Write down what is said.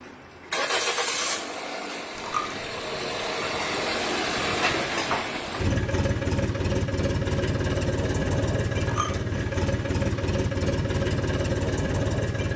(no speech)